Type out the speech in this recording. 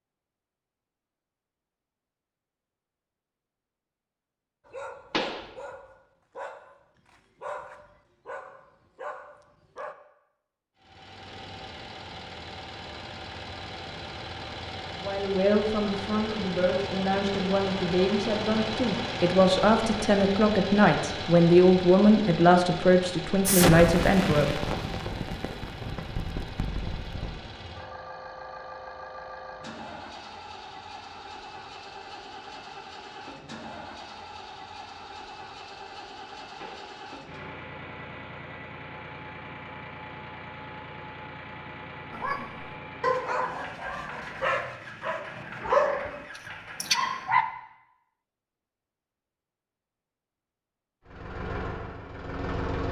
While wailed from the front, the bird announced that one of the babies had gone too. It was after 10 o'clock at night, when the old woman at last approached the twinkling lights of Antwerp.